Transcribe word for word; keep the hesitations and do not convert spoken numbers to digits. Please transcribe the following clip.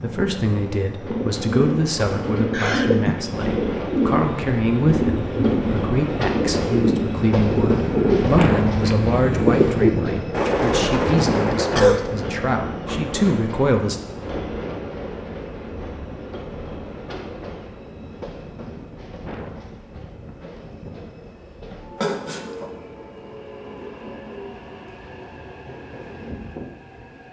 The first thing they did was to go to the cellar where the plaster Max lay, Carl carrying with him a great axe used for cleaving wood. Among them was a large white drapery, which she easily disposed as a shroud. She too recoiled as